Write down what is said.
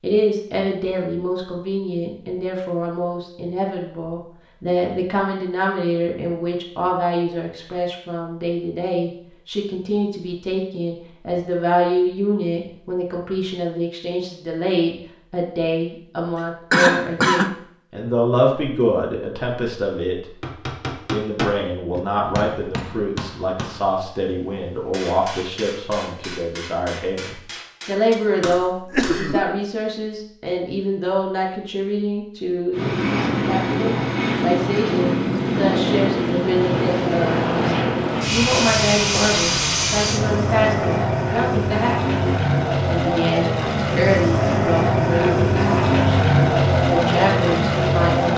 It is evidently most convenient, and therefore almost inevitable, that the common denominator in which all values are expressed from day to day should continue to be taken as the value unit when the completion of the exchange is delayed a day, a month, or a year. And though love be good, a tempest of it in the brain will not ripen the fruits like a soft steady wind, or waft the ships home to their desired haven. The laborer, though, without resources, and even though not contributing to the increase of capital by saving such ships as a bit of death blows. You hold my diamond marble, faster run faster, not with the hatchet. And again, early, well familiar with the hatchet ship, for travelers find